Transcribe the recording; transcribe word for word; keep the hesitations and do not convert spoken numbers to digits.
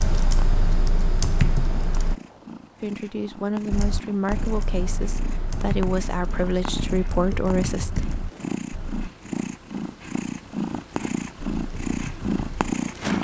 to introduce one of the most remarkable cases that it was our privilege to report or assist.